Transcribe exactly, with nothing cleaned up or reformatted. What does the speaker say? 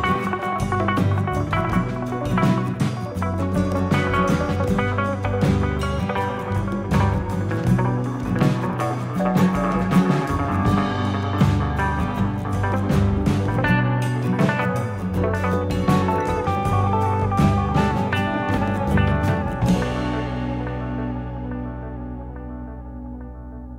(no speech)